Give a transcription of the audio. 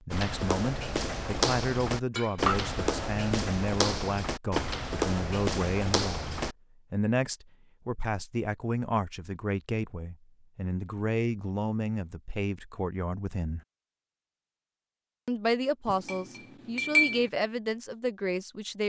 The next moment, they clattered over the drawbridge that spanned the narrow black gulf between the roadway and the lot, and the next were past the echoing arch of the great gateway, and in the gray gloaming of the paved courtyard within. By the apostles, usually gave evidence of the grace which they